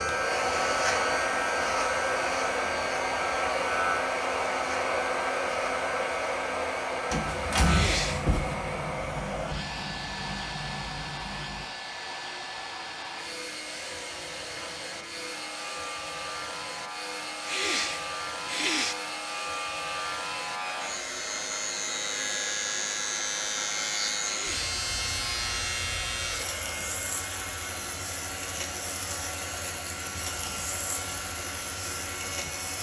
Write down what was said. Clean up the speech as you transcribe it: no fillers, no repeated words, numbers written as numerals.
(no speech)